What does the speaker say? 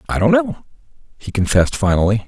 I don't know, he confessed finally.